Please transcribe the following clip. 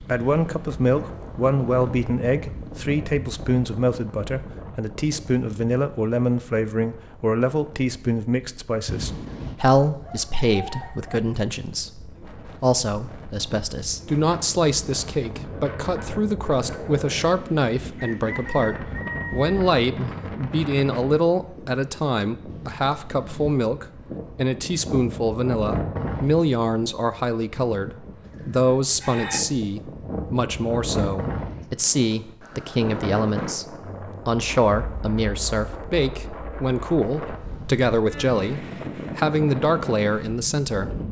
Add 1 cup of milk, 1 well-beaten egg, 3 tablespoons of melted butter, and a teaspoon of vanilla or lemon flavoring, or a level teaspoon of mixed spices. Hell is paved with good intentions. Also, asbestos. Do not slice this cake, but cut through the crust with a sharp knife and break apart. When light, beat in a little at a time a half cupful milk and a teaspoonful vanilla. Mill yarns are highly colored. Those spun at sea, much more so. At sea, the king of the elements. On shore, a mere surf. Bake, when cool, together with jelly, having the dark layer in the center.